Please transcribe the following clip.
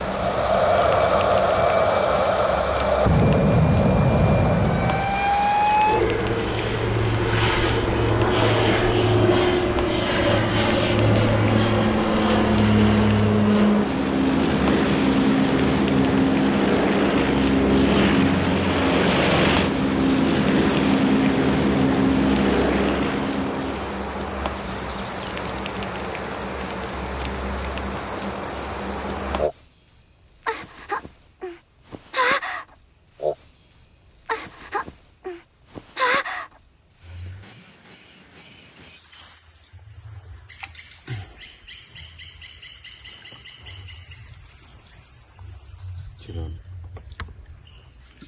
(no speech)